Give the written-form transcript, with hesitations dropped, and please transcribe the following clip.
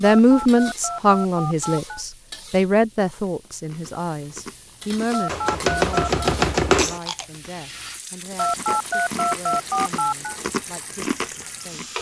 Their movements hung on his lips. They read their thoughts in his eyes. He murmured life and death, and they accepted his words like gifts of fate.